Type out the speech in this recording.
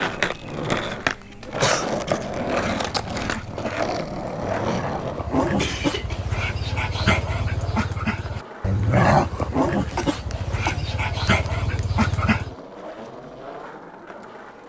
(no speech)